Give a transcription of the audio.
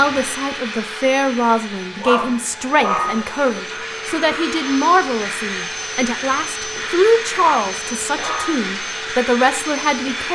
The sight of the fair Rosalind gave him strength and courage, so that he did marvelously, and at last threw Charles to such a tune that the wrestler had to be